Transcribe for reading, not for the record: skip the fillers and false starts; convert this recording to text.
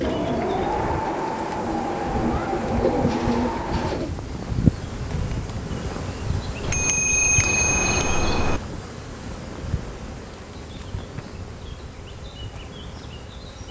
(no speech)